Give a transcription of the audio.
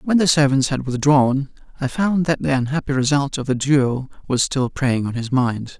When the servants had withdrawn, I found that the unhappy result of the duel was still preying on his mind.